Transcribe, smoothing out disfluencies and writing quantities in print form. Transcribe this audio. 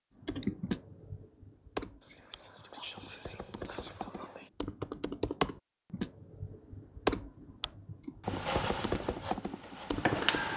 (no speech)